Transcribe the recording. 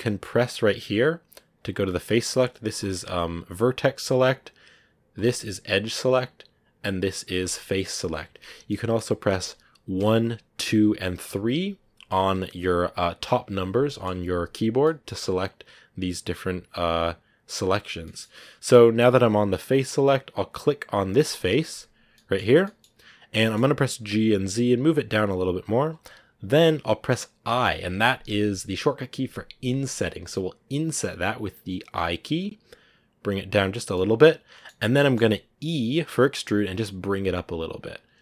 can press right here to go to the face select. This is vertex select, this is edge select, and this is face select. You can also press 1, 2, and 3 on your top numbers on your keyboard to select these different selections. So now that I'm on the face select, I'll click on this face right here, and I'm going to press G and Z and move it down a little bit more. Then I'll press I, and that is the shortcut key for insetting. So we'll inset that with the I key, bring it down just a little bit, and then I'm going to E for extrude and just bring it up a little bit.